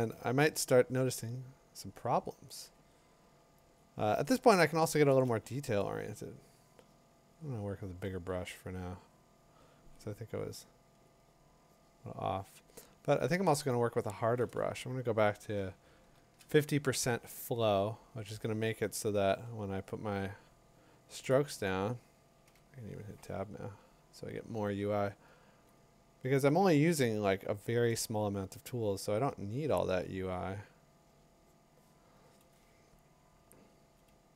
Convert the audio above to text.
And I might start noticing some problems. At this point, I can also get a little more detail oriented. I'm going to work with a bigger brush for now. So I think I was a little off. But I think I'm also going to work with a harder brush. I'm going to go back to 50% flow, which is going to make it so that when I put my strokes down, I can even hit tab now, so I get more UI. Because I'm only using like a very small amount of tools, so I don't need all that UI.